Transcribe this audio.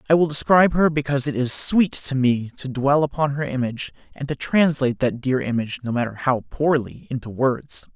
I will describe her because it is sweet to me to dwell upon her image and to translate that dear image, no matter how poorly, into words.